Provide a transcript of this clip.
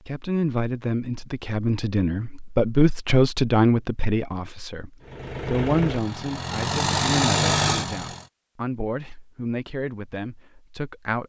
Captain invited them into the cabin to dinner, but Booth chose to dine with the petty officer. Though one Johnson, Isaac, and another went down on board, whom they carried with them, took out